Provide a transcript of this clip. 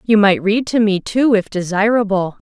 You might read to me too if desirable.